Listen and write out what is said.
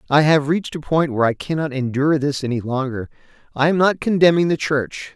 I have reached a point where I cannot endure this any longer. I am not condemning the church.